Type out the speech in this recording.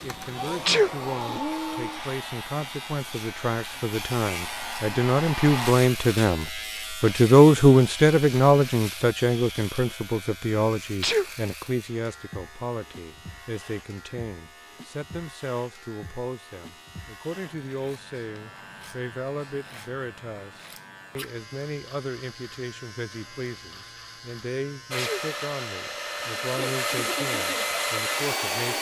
If conversion to wrong takes place in consequence of the tracks for the time, I do not impute blame to them, but to those who, instead of acknowledging such Anglican principles of theology and ecclesiastical polity as they contain, set themselves to oppose them. According to the old saying, prevalebit veritas, as many other imputations as he pleases, and they may stick on me as long as they can in the course of nature.